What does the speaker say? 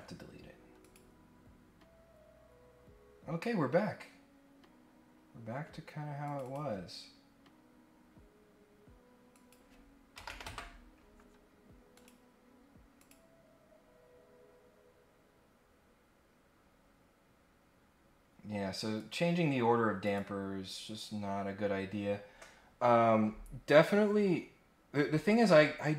to delete it. Okay, we're back. We're back to kind of how it was. Yeah, so changing the order of damper is just not a good idea. Definitely, the thing is I